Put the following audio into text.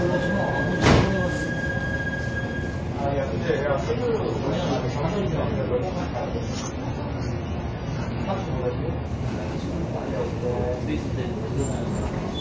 (no speech)